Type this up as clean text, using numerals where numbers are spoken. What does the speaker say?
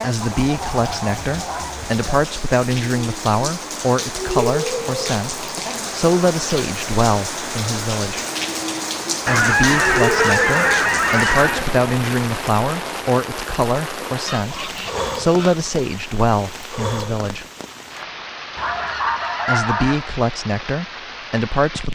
as the bee collects nectar and departs without injuring the flower, or its color or scent, so let a sage dwell in his village. As the bee collects nectar and departs without injuring the flower, or its color or scent, so let a sage dwell in his village. As the bee collects nectar and departs